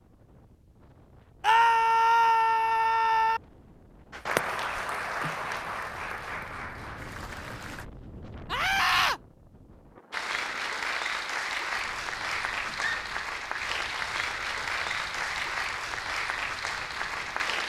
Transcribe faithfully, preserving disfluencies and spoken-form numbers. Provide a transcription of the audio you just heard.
(no speech)